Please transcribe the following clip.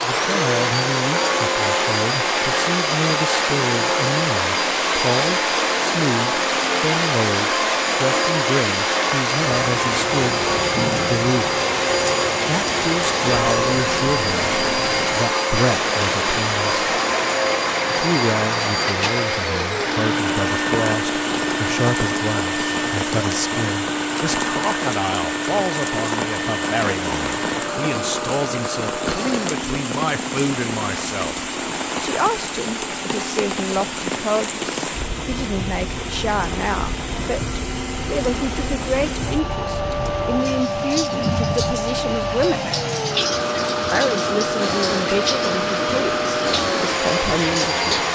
The child, having reached the threshold, perceived near the stove a man, tall, smooth, thin-legged, dressed in grey, whose head, as he stood aloof, that fierce growl reassured him that threat was at hand. The blue eyes, which were low to him, hardened by the frost, were sharp as glass, and cut his skin. "This crocodile falls upon me at the very moment. He installs himself clean between my food and myself." She asked him if he'd certain lofty purpose. He didn't make it shy now, but whether he took a great interest in the improvement of the position of women. Clarence listened even better than he could, his companion declared.